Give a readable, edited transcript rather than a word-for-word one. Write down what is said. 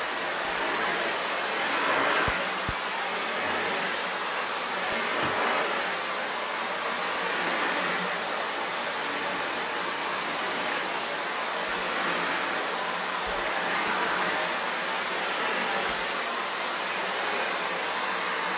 (no speech)